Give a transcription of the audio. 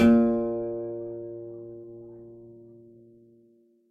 (no speech)